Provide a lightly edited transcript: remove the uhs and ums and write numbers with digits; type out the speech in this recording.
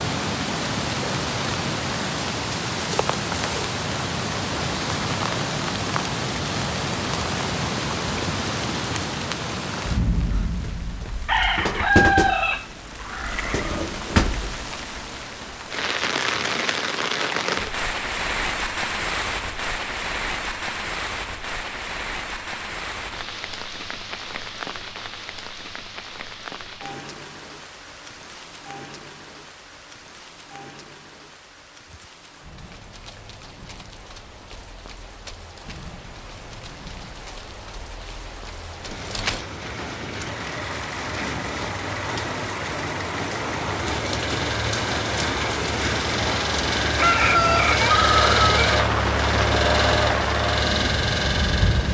(no speech)